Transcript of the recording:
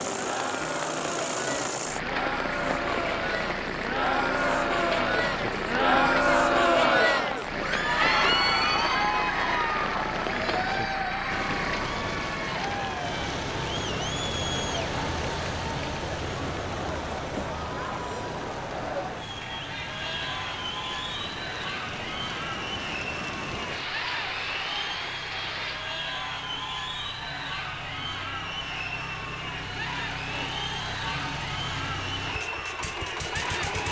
(no speech)